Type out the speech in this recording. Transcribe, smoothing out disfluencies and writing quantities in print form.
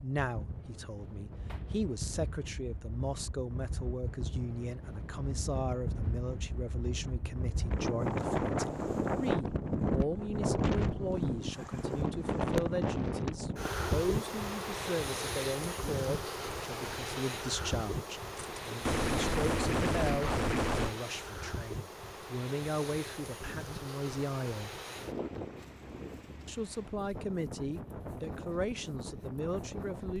Now, he told me, he was secretary of the Moscow Metal Workers Union and a commissar of the Military Revolutionary Committee during the fighting. 3. All municipal employees shall continue to fulfill their duties. Those who leave the service of their own accord shall be considered discharged. And the strokes of the bell and a rush for the train, worming our way through the packed and noisy aisle. Special Supply Committee, declarations that the Military Revolution